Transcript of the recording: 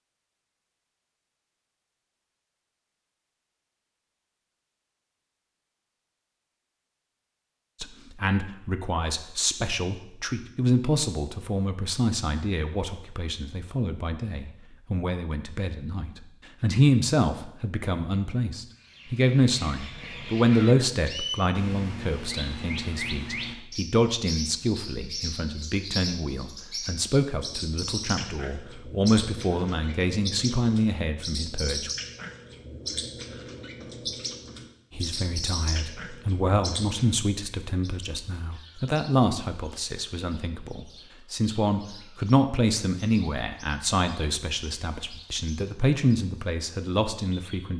and requires special treatment. It was impossible to form a precise idea what occupations they followed by day and where they went to bed at night. And he himself had become unplaced. He gave no sign, but when the low step gliding along the curbstone came to his feet, he dodged in skillfully in front of the big turning wheel and spoke up to the little trapdoor almost before the man gazing supinely ahead from his perch. "He's very tired, and well, not in the sweetest of tempers just now." But that last hypothesis was unthinkable, since one could not place them anywhere outside those special establishments that the patrons of the place had lost in the frequent